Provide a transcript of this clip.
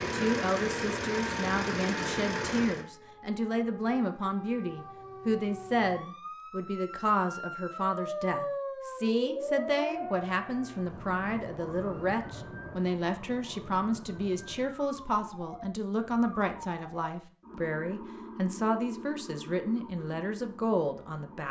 2 elder sisters now began to shed tears and to lay the blame upon Beauty, who they said would be the cause of her father's death. "See," said they, "what happens from the pride of the little wretch. When they left her, she promised to be as cheerful as possible and to look on the bright side of life." And saw these verses written in letters of gold on the back